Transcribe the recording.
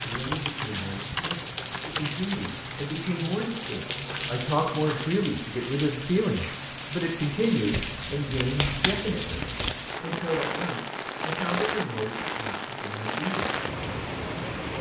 It became more distinct. I talked more freely to get rid of the feeling, but it continued and gained definitely, until at length I found that the words lapsed from my ears.